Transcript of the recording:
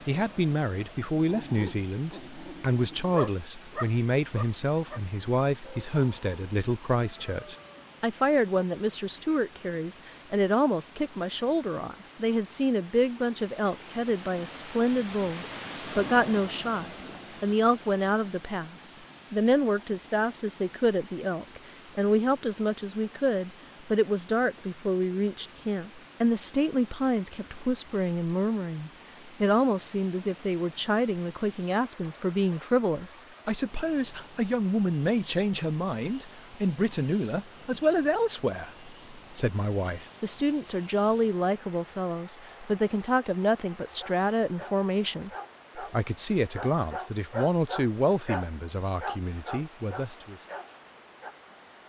He had been married before we left New Zealand and was childless when he made for himself and his wife his homestead at Little Christchurch. I fired one that Mr. Stewart carries, and it almost kicked my shoulder off. They had seen a big bunch of elk headed by a splendid bull, but got no shot, and the elk went out of the pass. The men worked as fast as they could at the elk, and we helped as much as we could, but it was dark before we reached camp, and the stately pines kept whispering and murmuring. It almost seemed as if they were chiding the quaking aspens for being frivolous. I suppose a young woman may change her mind in Britannula as well as elsewhere, said my wife. The students are jolly, likable fellows, but they can talk of nothing but strata and formation. I could see at a glance that if one or two wealthy members of our community were thus to escape.